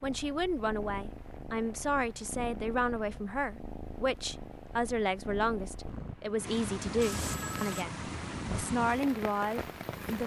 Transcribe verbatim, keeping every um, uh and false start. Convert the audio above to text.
when she wouldn't run away, I'm sorry to say they ran away from her, which, as her legs were longest, it was easy to do. And again, the snarling growl, and the